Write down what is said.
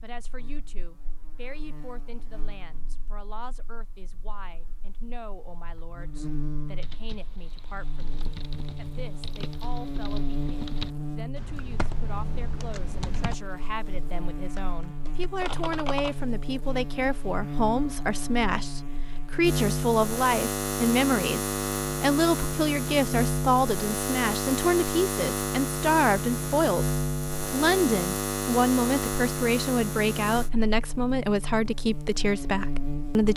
But as for you two, bear ye forth into the lands, for Allah's earth is wide, and know, O my lords, that it paineth me to part from you. At this they all fell a-weeping. Then the two youths put off their clothes, and the treasurer habited them with his own. People are torn away from the people they care for. Homes are smashed. Creatures full of life and memories and little peculiar gifts are scalded and smashed and torn to pieces and starved and spoiled. London. One moment the perspiration would break out, and the next moment it was hard to keep the tears back. One of the